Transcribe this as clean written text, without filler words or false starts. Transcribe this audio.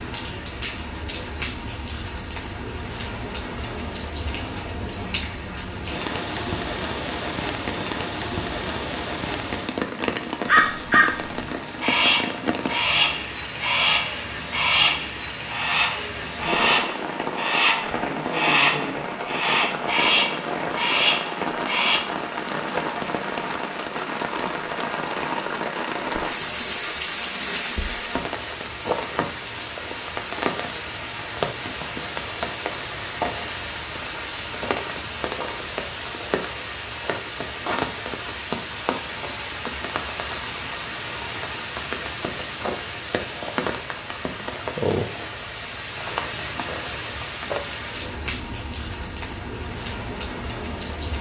(no speech)